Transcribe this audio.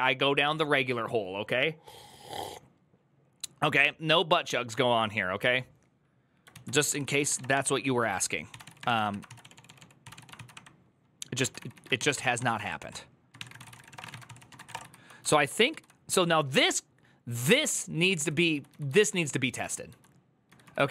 I go down the regular hole, okay? Okay, no butt chugs go on here, okay? Just in case that's what you were asking. It just has not happened. So I think, so now this needs to be tested.